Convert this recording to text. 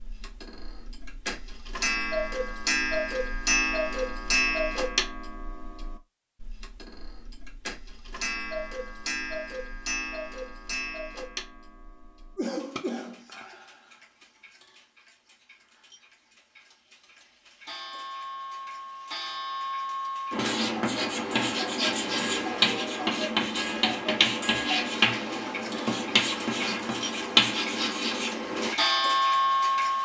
(no speech)